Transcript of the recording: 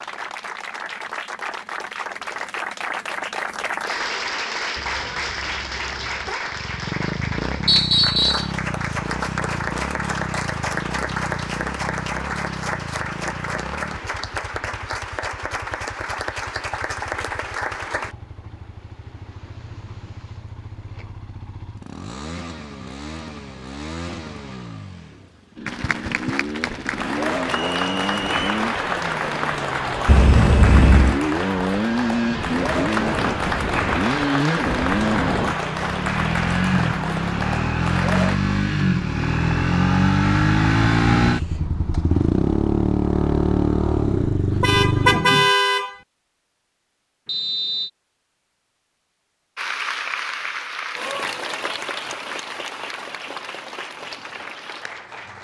(no speech)